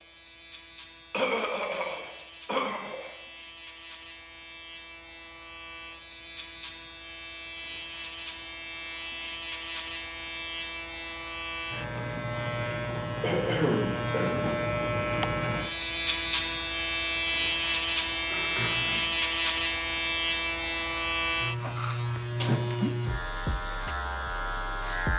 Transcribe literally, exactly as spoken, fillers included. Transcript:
(no speech)